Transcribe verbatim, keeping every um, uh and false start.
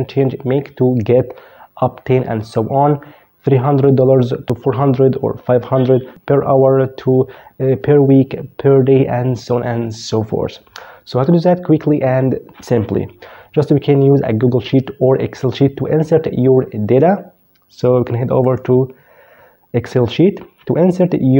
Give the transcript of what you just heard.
change make to get Optane and so on. Three hundred dollars to four hundred or five hundred per hour to uh, per week, per day, and so on and so forth. So how to do that quickly and simply? Just we can use a Google Sheet or Excel sheet to insert your data. So you can head over to Excel sheet to insert your